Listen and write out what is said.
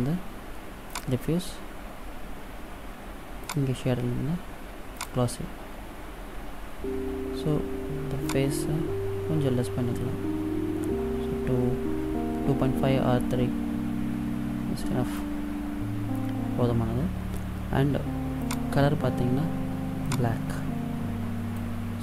diffuse inge shadow linda close it. So the face konjam less pannikalam. So 2.5 or 3 is enough போதுமானது. And color பாத்தீங்கன்னா black.